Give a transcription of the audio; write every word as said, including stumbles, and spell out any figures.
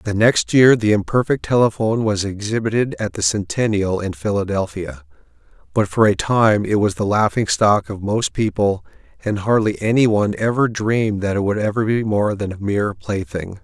The next year, the imperfect telephone was exhibited at the Centennial in Philadelphia, but for a time it was the laughingstock of most people, and hardly anyone ever dreamed that it would ever be more than a mere plaything.